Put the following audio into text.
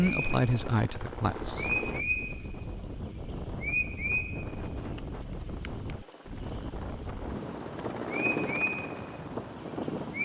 Then applied his eye to the glass.